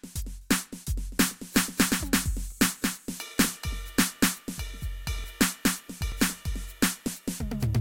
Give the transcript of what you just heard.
(no speech)